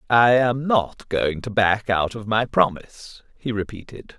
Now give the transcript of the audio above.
"I am not going to back out of my promise," he repeated.